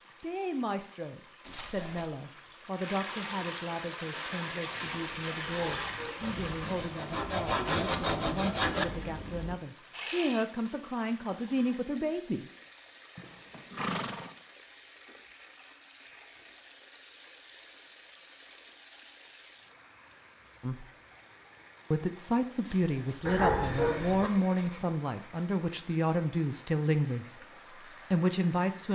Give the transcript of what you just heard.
"Stay, Maestro," said Mello, while the doctor had his laboratories turned towards the Duke near the door, eagerly holding out his paws and lifting on one specific after another. "Here comes the crying contadini with her baby." With its sights of beauty was lit up by that warm morning sunlight under which the autumn dew still lingers, and which invites to